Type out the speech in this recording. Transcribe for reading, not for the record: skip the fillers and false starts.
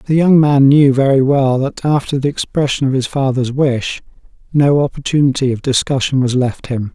The young man knew very well that after the expression of his father's wish, no opportunity of discussion was left him.